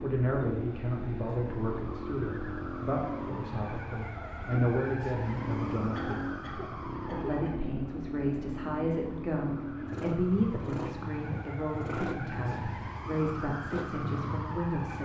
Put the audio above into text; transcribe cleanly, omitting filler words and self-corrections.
Ordinarily he cannot be bothered to work in the studio, but it was not at work, and nowhere to get him but a domestic. The flooding panes was raised as high as it would go, and beneath it was a screen of the roll of cooking towel, raised about 6 inches from a window sill.